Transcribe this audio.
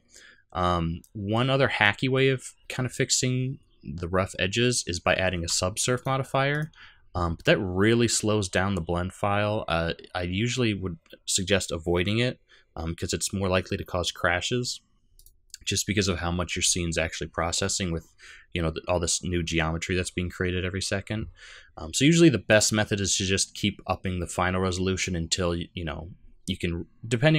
One other hacky way of kind of fixing the rough edges is by adding a subsurf modifier. But that really slows down the blend file. I usually would suggest avoiding it because it's more likely to cause crashes, just because of how much your scene's actually processing with, you know, all this new geometry that's being created every second. So usually the best method is to just keep upping the final resolution until, you know, you can, depending